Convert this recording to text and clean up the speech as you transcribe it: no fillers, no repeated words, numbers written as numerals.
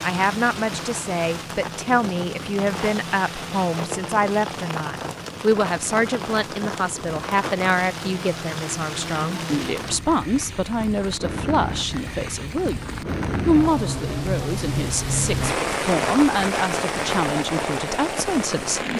I have not much to say, but tell me if you have been up home since I left or not. We will have Sergeant Blunt in the hospital half an hour after you get there, Miss Armstrong. Dear response, but I noticed a flush in the face of William, who modestly rose in his 6-foot form and asked if the challenge included outside citizens.